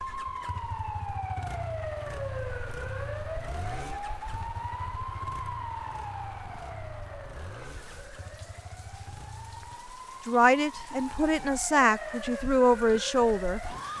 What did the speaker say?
Dried it and put it in a sack which he threw over his shoulder.